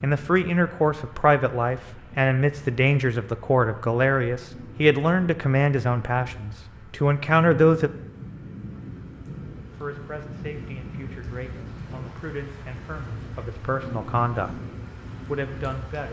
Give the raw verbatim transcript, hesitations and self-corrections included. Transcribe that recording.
In the free intercourse of private life, and amidst the dangers of the court of Galerius, he had learned to command his own passions, to encounter those of for his present safety and future greatness on the prudence and firmness of his personal conduct, would have done better